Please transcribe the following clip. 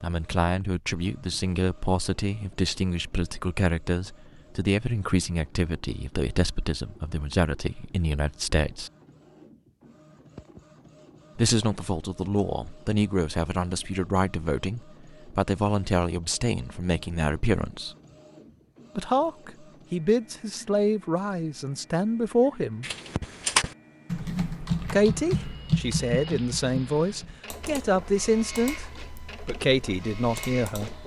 I'm inclined to attribute the singular paucity of distinguished political characters to the ever-increasing activity of the despotism of the majority in the United States. This is not the fault of the law. The Negroes have an undisputed right to voting, but they voluntarily abstain from making their appearance. But hark! He bids his slave rise and stand before him. "Katie," she said in the same voice, "get up this instant." But Katie did not hear her.